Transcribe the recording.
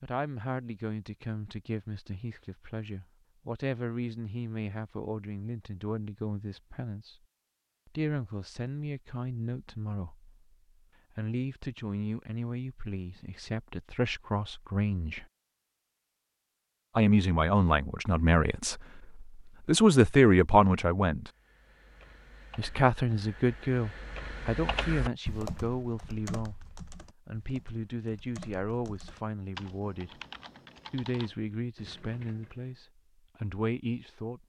But I am hardly going to come to give Mr. Heathcliff pleasure, whatever reason he may have for ordering Linton to undergo this penance. Dear uncle, send me a kind note tomorrow, and leave to join you anywhere you please, except at Thrushcross Grange. I am using my own language, not Marriott's. This was the theory upon which I went. Miss Catherine is a good girl. I don't fear that she will go wilfully wrong, and people who do their duty are always finally rewarded. 2 days we agreed to spend in the place, and weigh each thought